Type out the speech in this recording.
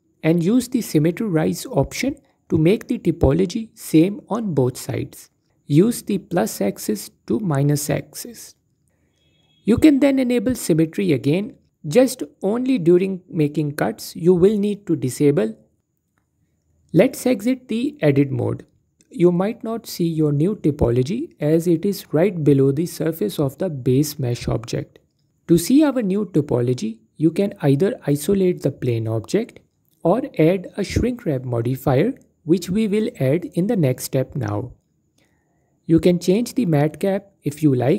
and use the symmetrize option to make the topology same on both sides. Use the plus axis to minus axis. You can then enable symmetry again. Just only during making cuts you will need to disable. Let's exit the edit mode. You might not see your new topology as it is right below the surface of the base mesh object. To see our new topology, you can either isolate the plane object or add a shrink wrap modifier, which we will add in the next step now. You can change the matte cap if you like.